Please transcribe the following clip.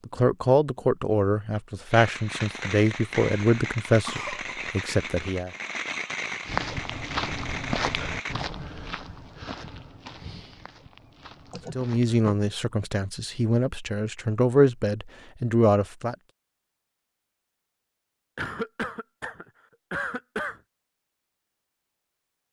The clerk called the court to order after the fashion since the days before Edward the Confessor, except that he asked. Still musing on the circumstances, he went upstairs, turned over his bed, and drew out a flat...